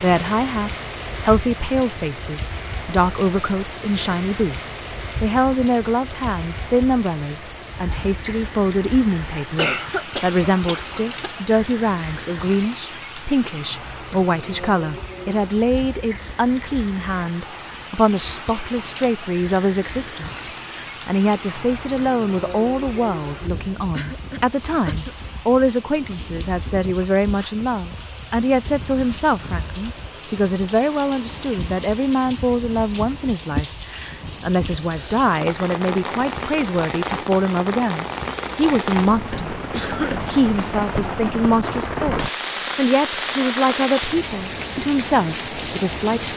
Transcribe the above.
They had high hats, healthy pale faces, dark overcoats and shiny boots. They held in their gloved hands thin umbrellas and hastily folded evening papers that resembled stiff, dirty rags of greenish, pinkish, or whitish color. It had laid its unclean hand upon the spotless draperies of his existence, and he had to face it alone with all the world looking on. At the time, all his acquaintances had said he was very much in love, and he had said so himself, frankly, because it is very well understood that every man falls in love once in his life, unless his wife dies, when it may be quite praiseworthy to fall in love again. He was a monster. He himself was thinking monstrous thoughts, and yet he was like other people, to himself, with a slight